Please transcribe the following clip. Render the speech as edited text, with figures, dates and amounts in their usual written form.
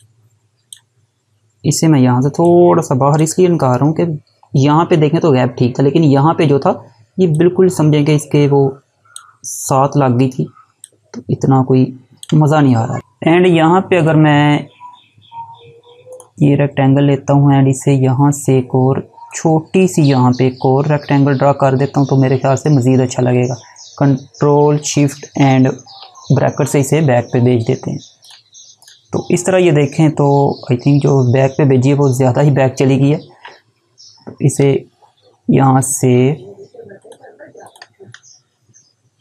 इसे मैं यहाँ से थोड़ा सा बाहर इसलिए निकाल रहा हूँ कि यहाँ पे देखें तो गैप ठीक था, लेकिन यहाँ पे जो था ये बिल्कुल समझेंगे इसके वो साथ लग गई थी, तो इतना कोई मज़ा नहीं आ रहा है। एंड यहाँ पे अगर मैं ये रेक्टेंगल लेता हूँ एंड इसे यहाँ से एक और छोटी सी यहाँ पे एक और रेक्टेंगल ड्रा कर देता हूँ, तो मेरे ख्याल से मज़ीद अच्छा लगेगा। कंट्रोल शिफ्ट एंड ब्रैकेट से इसे बैक पे भेज देते हैं। तो इस तरह ये देखें तो आई थिंक जो बैक पे भेजी है वो ज़्यादा ही बैक चली गई है। तो इसे यहाँ से